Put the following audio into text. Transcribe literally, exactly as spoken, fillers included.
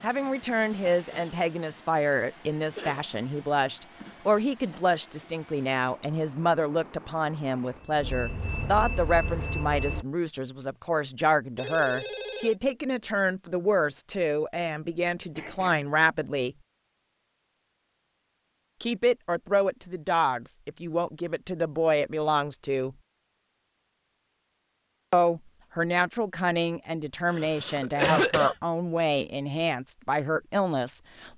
Having returned his antagonist's fire in this fashion, he blushed, or he could blush distinctly now, and his mother looked upon him with pleasure. Thought the reference to Midas and roosters was of course jargon to her. She had taken a turn for the worse, too, and began to decline rapidly. Keep it or throw it to the dogs. If you won't give it to the boy it belongs to. Oh, her natural cunning and determination to have her own way enhanced by her illness